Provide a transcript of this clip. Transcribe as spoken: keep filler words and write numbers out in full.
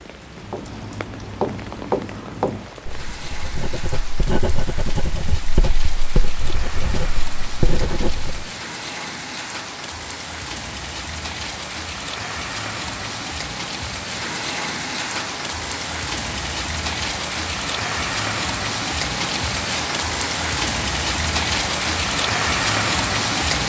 (no speech)